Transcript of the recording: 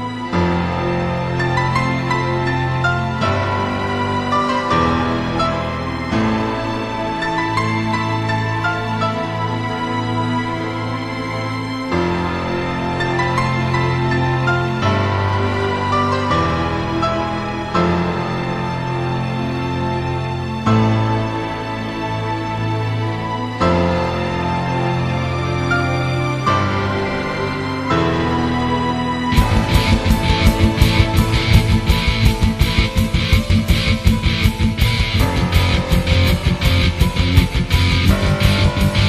(no speech)